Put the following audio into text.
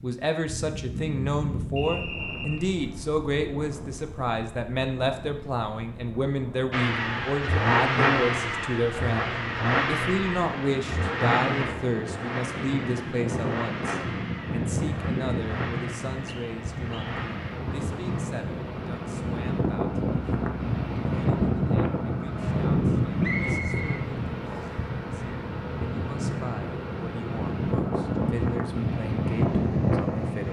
Was ever such a thing known before? Indeed, so great was the surprise that men left their plowing and women their weaving in order to add their voices to their frown. If we do not wish to die of thirst, we must leave this place at once, and seek another where the sun's rays do not come. This being said, the duck swam about to the front, floating in the air and reached out, saying, "This is for and you must buy what you want most." Fiddlers were playing gay tunes on the fiddle.